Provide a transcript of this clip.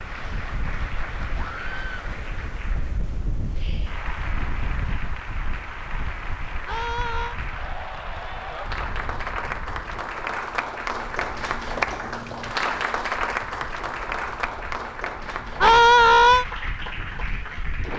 (no speech)